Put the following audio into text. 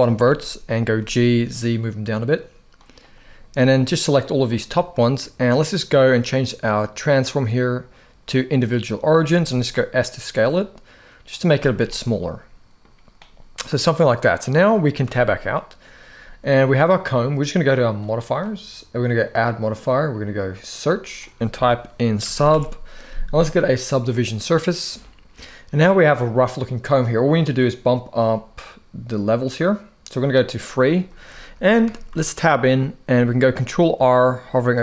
bottom verts and go G, Z, move them down a bit. And then just select all of these top ones, and let's just go and change our transform here to individual origins, and just go S to scale it, just to make it a bit smaller. So something like that. So now we can tab back out, and we have our comb. We're just gonna go to our modifiers, and we're gonna go add modifier. We're gonna go search and type in sub, and let's get a subdivision surface. And now we have a rough looking comb here. All we need to do is bump up the levels here. So we're gonna go to 3, and let's tab in, and we can go Control R, hovering